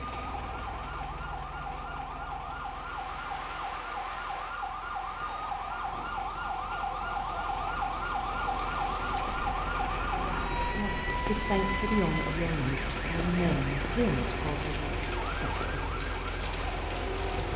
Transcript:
Give thanks for the honour of your life to all men, dear Miss Crawford, etc., etc.